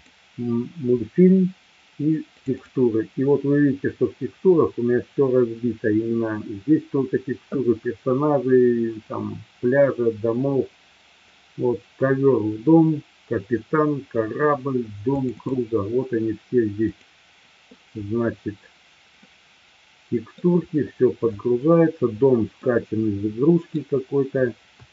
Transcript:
мультфильм и текстуры. И вот вы видите, что в текстурах у меня все разбито. Именно здесь только текстуры персонажей, там, пляжа, домов. Вот ковер в дом, капитан, корабль, дом, крузер. Вот они все здесь. Значит, текстурки, все подгружается. Дом скачан из игрушки какой-то.